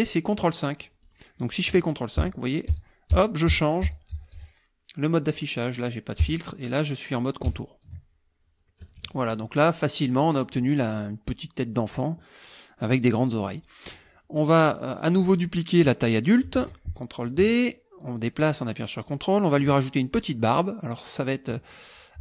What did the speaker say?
c'est CTRL-5. Donc si je fais CTRL-5, vous voyez, hop, je change le mode d'affichage. Là, j'ai pas de filtre, et là, je suis en mode contour. Voilà, donc là, facilement, on a obtenu une petite tête d'enfant avec des grandes oreilles. On va à nouveau dupliquer la taille adulte, CTRL-D, on déplace en appuyant sur CTRL, on va lui rajouter une petite barbe. Alors ça va être